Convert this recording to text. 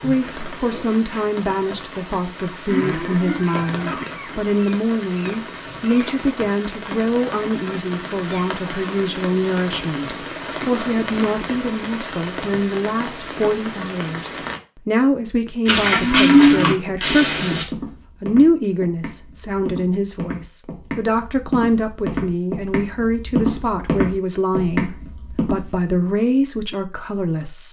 We've for some time banished the thoughts of food from his mind, but in the morning, nature began to grow uneasy for want of her usual nourishment, for he had not eaten a morsel during the last 40 hours. Now, as we came by the place where we had first met, a new eagerness sounded in his voice. The doctor climbed up with me, and we hurried to the spot where he was lying. But by the rays which are colorless,